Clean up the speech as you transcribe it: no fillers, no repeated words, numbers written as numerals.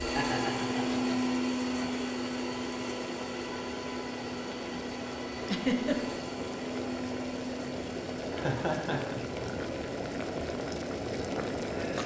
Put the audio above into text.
(no speech)